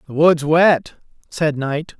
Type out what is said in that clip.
"The wood's wet," said Knight.